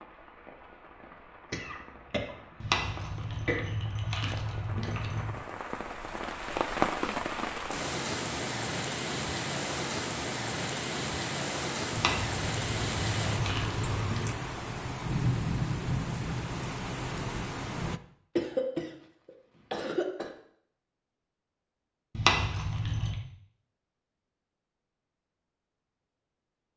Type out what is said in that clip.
(no speech)